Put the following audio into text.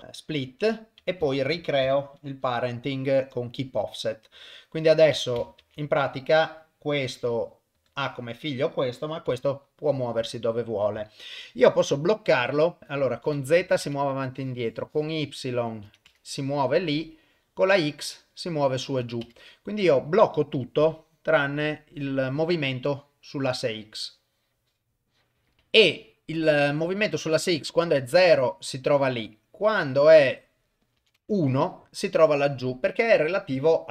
split e poi ricreo il parenting con keep offset. Quindi adesso in pratica questo ha come figlio questo, ma questo può muoversi dove vuole. Io posso bloccarlo, allora con Z si muove avanti e indietro, con Y si muove lì, con la X si muove su e giù. Quindi io blocco tutto tranne il movimento sull'asse X. E il movimento sull'asse X quando è 0 si trova lì, quando è 1 si trova laggiù, perché è relativo